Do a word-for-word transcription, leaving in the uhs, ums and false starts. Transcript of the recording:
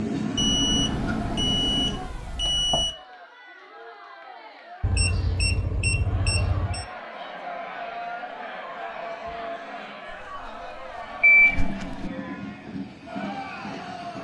(no speech)